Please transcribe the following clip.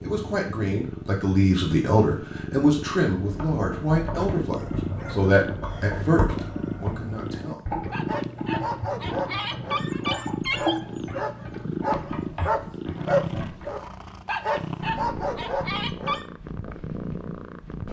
It was quite green, like the leaves of the elder, and was trimmed with large white elderflowers, so that at first one could not tell.